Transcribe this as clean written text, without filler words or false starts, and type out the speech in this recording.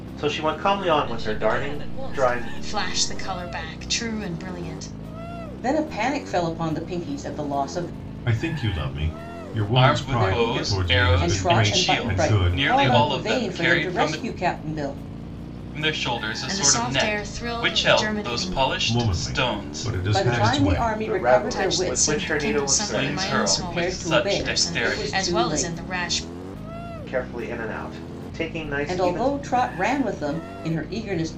So she went calmly on with her darning, drying. Flashed the color back, true and brilliant. Then a panic fell upon the Pinkies at the loss of... I think you love me. Your woman's pride towards you has been great and good. Nearly all of them carried from Captain Bill. From their shoulders a sort of net, which held those polished stones. But by the time the army recovered their wits, which her needle was slings hurled with such dexterity, as well as in the rash. Carefully in and out, taking nice. And although Trot ran with them in her eagerness